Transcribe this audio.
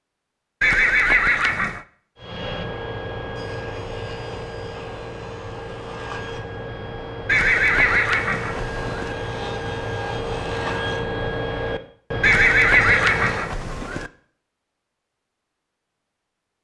(no speech)